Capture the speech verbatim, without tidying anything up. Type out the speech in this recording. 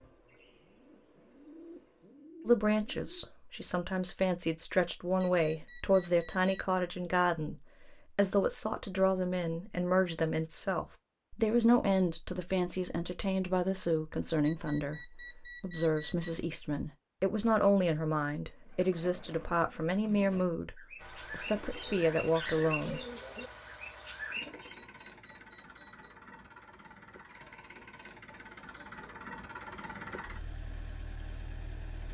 The branches she sometimes fancied stretched one way, towards their tiny cottage and garden, as though it sought to draw them in and merge them in itself. "There is no end to the fancies entertained by the Sioux concerning thunder," observes Missus Eastman. It was not only in her mind, it existed apart from any mere mood, a separate fear that walked alone.